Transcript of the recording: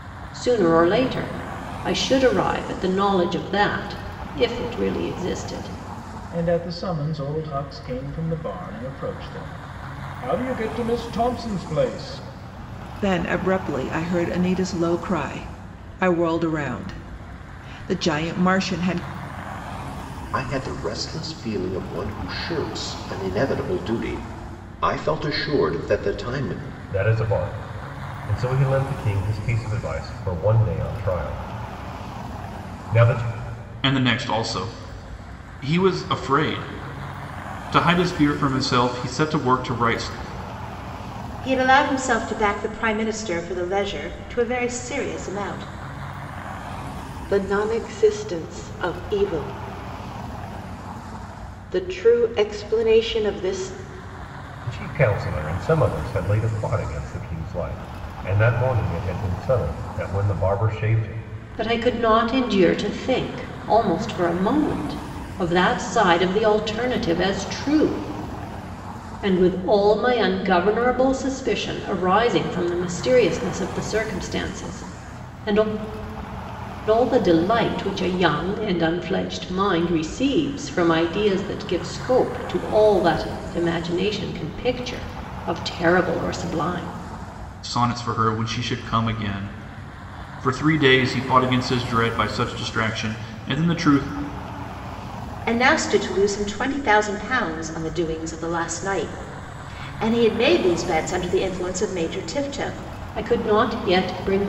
Sooner or later, I should arrive at the knowledge of that, if it really existed. And at the summons, old Hucks came from the barn and approached them. How do you get to Miss Thompson's place? Then, abruptly, I heard Anita's low cry. I whirled around. The giant Martian had... I had the restless feeling of one who shirks an inevitable duty. I felt assured that the time... That is a bargain. And so he lent the king his piece of advice for 1 day on trial. Now that... And the next also. He was afraid. To hide his fear from himself, he set to work to write... He had allowed himself to back the Prime Minister for the leisure to a very serious amount. The non-existence of evil. The true explanation of this... The chief counselor and some others had laid a plot against the king's life, and that morning it had been settled that when the barber shaved him... But I could not endure to think, almost for a moment, of that side of the alternative as true. And with all my ungovernable suspicion arising from the mysteriousness of the circumstances, and all the delight which a young and unfledged mind receives from ideas that give scope to all that imagination can picture, of terrible or sublime. Sonnets for her when she should come again. For 3 days he fought against his dread by such distraction, and then the truth... And now stood to lose him £20,000 on the doings of the last night. And he had made these bets under the influence of Major Tifto. I could not yet bring